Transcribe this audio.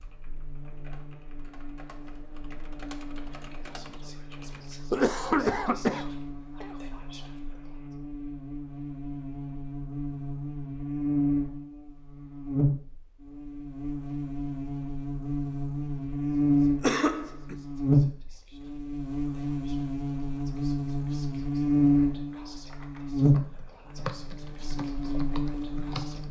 (no speech)